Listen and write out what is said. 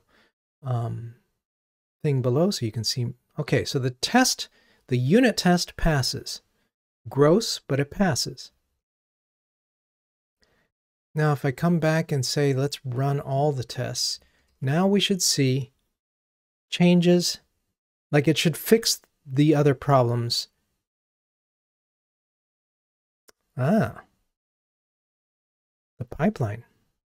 thing below so you can see. Okay, so the unit test passes. Gross, but it passes. Now if I come back and say let's run all the tests, now we should see changes, like it should fix the other problems. The pipeline.